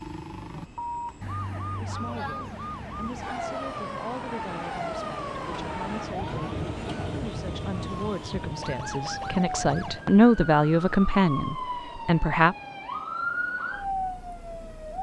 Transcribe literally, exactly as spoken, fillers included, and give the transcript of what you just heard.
A small will, and was considered with all the regard and respect which a common soul through such untoward circumstances can excite. Know the value of a companion, and perhaps